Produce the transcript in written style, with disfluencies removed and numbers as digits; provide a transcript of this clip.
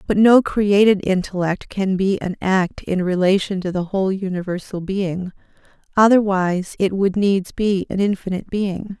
But no created intellect can be an act in relation to the whole universal being. Otherwise, it would needs be an infinite being.